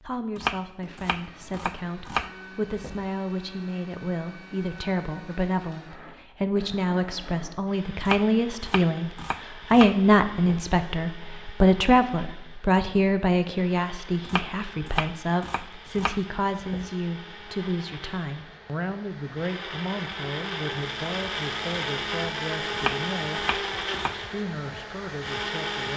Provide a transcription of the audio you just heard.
"Calm yourself, my friend," said the count, with a smile which he made at will either terrible or benevolent, and which now expressed only the kindliest feeling. "I am not an inspector, but a traveller brought here by a curiosity he half repents of, since he causes you to lose your time." Rounded the great promontory that had barred his further progress to the north, the schooner skirted a sheltered